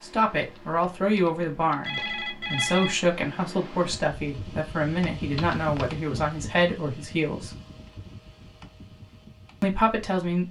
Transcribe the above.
"Stop it, or I'll throw you over the barn," and so shook and hustled poor Stuffy that for a minute he did not know whether he was on his head or his heels. Only Poppet tells me